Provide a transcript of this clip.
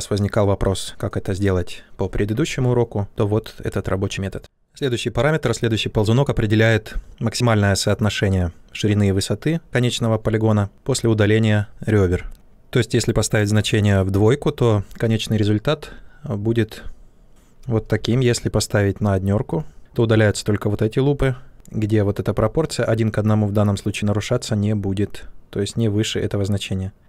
возникал вопрос, как это сделать по предыдущему уроку, то вот этот рабочий метод. Следующий параметр, следующий ползунок определяет максимальное соотношение ширины и высоты конечного полигона после удаления ребер. То есть, если поставить значение в двойку, то конечный результат будет вот таким. Если поставить на однерку, то удаляются только вот эти лупы, где вот эта пропорция 1 к 1 в данном случае нарушаться не будет, то есть не выше этого значения.